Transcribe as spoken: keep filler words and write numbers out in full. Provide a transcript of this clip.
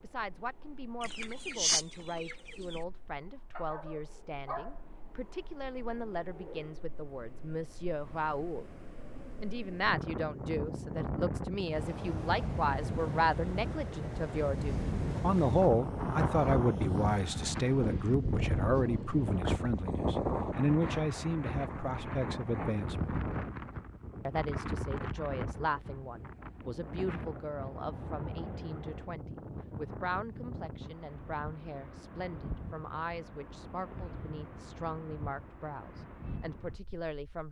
Besides, what can be more permissible than to write to an old friend of twelve years standing, particularly when the letter begins with the words, Monsieur Raoul? And even that you don't do, so that it looks to me as if you likewise were rather negligent of your duty. On the whole, I thought I would be wise to stay with a group which had already proven its friendliness, and in which I seemed to have prospects of advancement. That is to say, the joyous, laughing one was a beautiful girl of from eighteen to twenty, with brown complexion and brown hair, splendid from eyes which sparkled beneath strongly marked brows, and particularly from